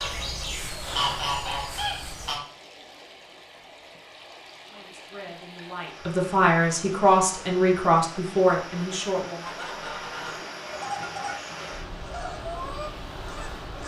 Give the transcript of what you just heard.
Red in the light of the fire as he crossed and recrossed before it in his short walk.